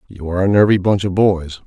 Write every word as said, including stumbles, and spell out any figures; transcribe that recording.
You are a nervy bunch of boys.